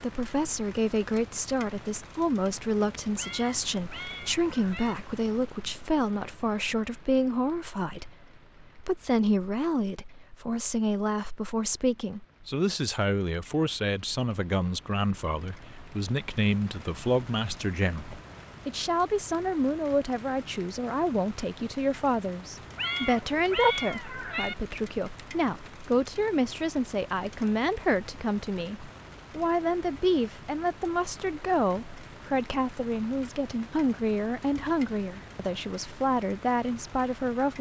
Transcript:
The professor gave a great start at this almost reluctant suggestion, shrinking back with a look which fell not far short of being horrified. But then he rallied, forcing a laugh before speaking. So this is how the aforesaid son of a gun's grandfather was nicknamed the Flogmaster General. It shall be sun or moon or whatever I choose, or I won't take you to your father's. Better and better, cried Petruchio. Now, go to your mistress and say I command her to come to me. Why then the beef, and let the mustard go, cried Catherine, who was getting hungrier and hungrier. Whether she was flattered that, in spite of her rough